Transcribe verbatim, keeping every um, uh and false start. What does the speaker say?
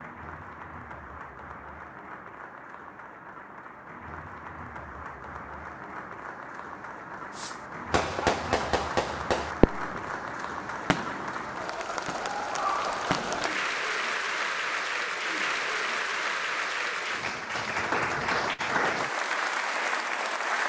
(no speech)